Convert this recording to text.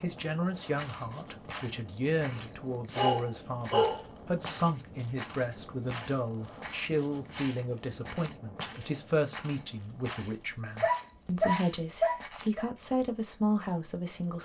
His generous young heart, which had yearned towards Laura's father, had sunk in his breast with a dull, chill feeling of disappointment at his first meeting with the rich man. In some hedges, he caught sight of a small house of a single